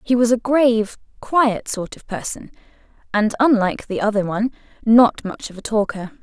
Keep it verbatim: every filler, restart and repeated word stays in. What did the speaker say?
He was a grave, quiet sort of person, and unlike the other one, not much of a talker.